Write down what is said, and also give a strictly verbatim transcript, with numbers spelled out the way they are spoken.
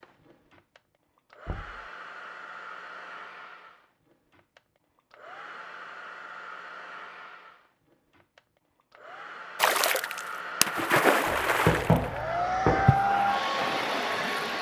(no speech)